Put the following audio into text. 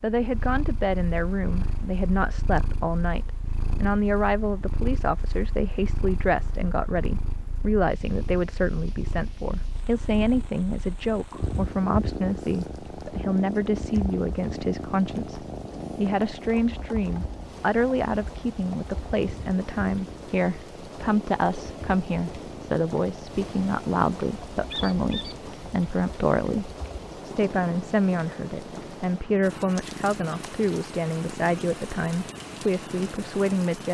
Though they had gone to bed in their room, they had not slept all night, and on the arrival of the police officers they hastily dressed and got ready, realizing that they would certainly be sent for. He'll say anything as a joke or from obstinacy, but he'll never deceive you against his conscience. He had a strange dream, utterly out of keeping with the place and the time. "Here, come to us, come here," said a voice, speaking not loudly, but firmly and peremptorily. Stepan and Semyon heard it, and Pyotr Fomitch Kalganov too was standing beside you at the time, quietly persuading Mitya